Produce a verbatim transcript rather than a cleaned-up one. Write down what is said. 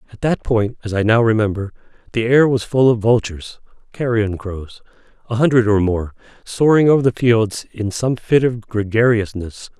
At that point, as I now remember, the air was full of vultures, carrion crows, a hundred or more, soaring over the fields in some fit of gregariousness